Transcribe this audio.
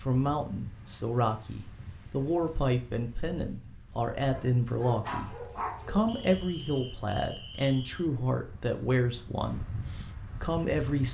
From mountain, so rocky, the war-pipe and pennon are at Inverlochy. Come every hill-plaid and true heart that wears one, come every